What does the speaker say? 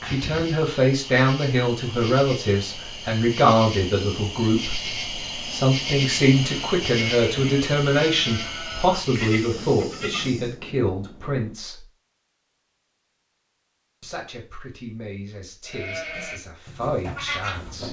She turned her face down the hill to her relatives and regarded the little group. Something seemed to quicken her to a determination, possibly the thought that she had killed Prince. Such a pretty maze as 'tis, this is a fine chance.